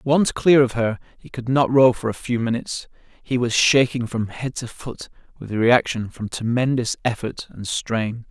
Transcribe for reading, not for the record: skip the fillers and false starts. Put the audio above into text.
Once clear of her, he could not row for a few minutes. He was shaking from head to foot with the reaction from tremendous effort and strain.